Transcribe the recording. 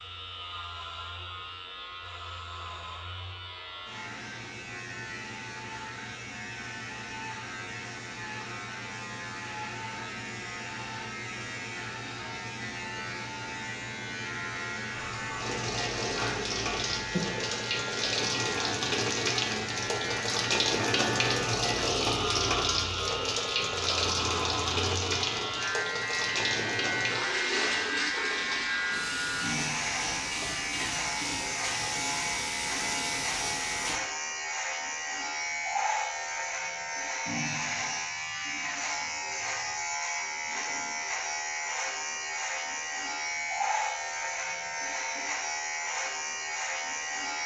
(no speech)